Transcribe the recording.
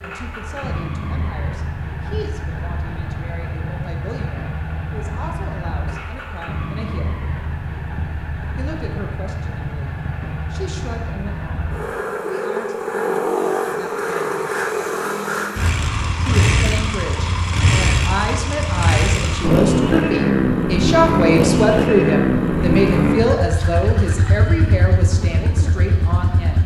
to consolidate two empires. He's been wanting me to marry a multi-billionaire who is also a louse and a crown and a heel. He looked at her questioningly. She shrugged and went on. We aren't He was playing bridge. When eyes met eyes and she rose to her feet, a shockwave swept through him that made him feel as though his every hair was standing straight on end.